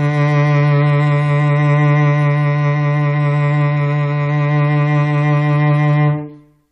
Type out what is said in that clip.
(no speech)